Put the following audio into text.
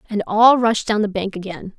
and all rushed down the bank again.